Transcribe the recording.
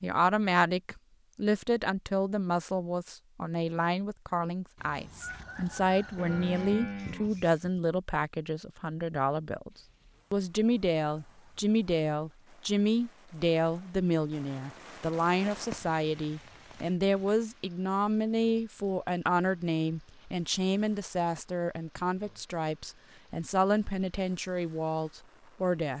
The automatic lifted until the muzzle was on a line with Carling's eyes. Inside were nearly 24 little packages of $100 bills. It was Jimmy Dale, Jimmy Dale, Jimmy Dale the millionaire, the lion of society, and there was ignominy for an honored name, and shame and disaster, and convict stripes, and sullen penitentiary walls, or death.